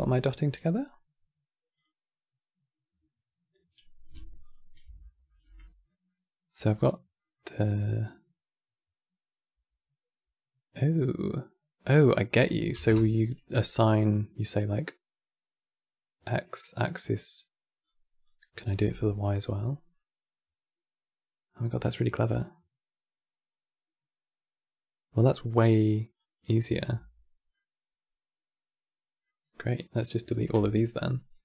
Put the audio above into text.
What am I dotting together? So I've got the... Oh, I get you. So you assign, you say like X axis. Can I do it for the Y as well? Oh my god, that's really clever. Well, that's way easier. Great, let's just delete all of these then.